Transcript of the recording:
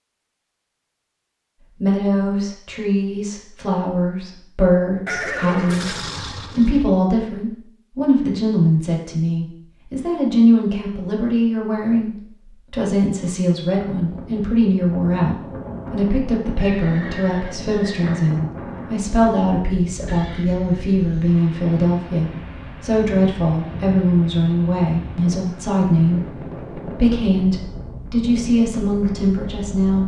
Meadows, trees, flowers, birds, houses, and people all different. One of the gentlemen said to me, "Is that a genuine cap of Liberty you're wearing?" 'Twas Aunt Cecile's red one, and pretty near wore out. When I picked up the paper to wrap his fiddle strings in, I spelled out a piece about the yellow fever being in Philadelphia. So dreadful, everyone was running away, his old side name. "Big Hand, did you see us among the timber just now?"